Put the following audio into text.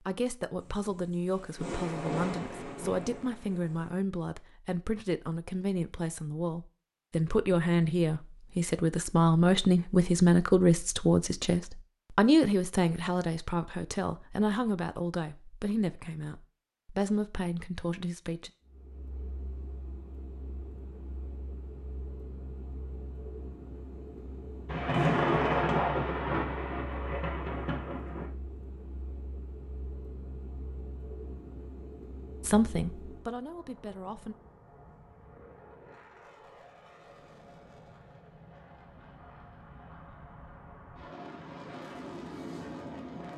I guessed that what puzzled the New Yorkers would puzzle the Londoners, so I dipped my finger in my own blood and printed it on a convenient place on the wall. "Then put your hand here," he said with a smile, motioning with his manacled wrists towards his chest. I knew that he was staying at Halliday's private hotel, and I hung about all day, but he never came out. A spasm of pain contorted his features. Something, but I know I'll be better off and...